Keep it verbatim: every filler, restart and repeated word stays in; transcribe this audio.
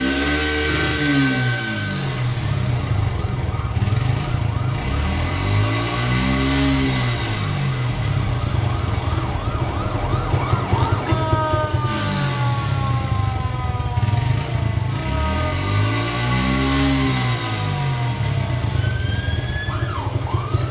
(no speech)